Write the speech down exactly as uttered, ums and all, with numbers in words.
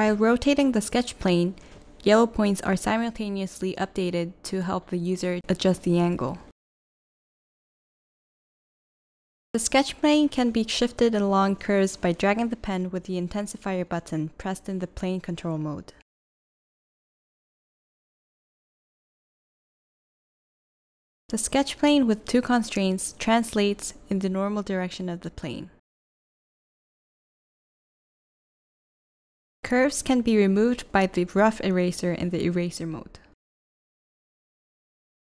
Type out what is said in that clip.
While rotating the sketch plane, yellow points are simultaneously updated to help the user adjust the angle. The sketch plane can be shifted along curves by dragging the pen with the intensifier button pressed in the plane control mode. The sketch plane with two constraints translates in the normal direction of the plane. Curves can be removed by the rough eraser in the eraser mode.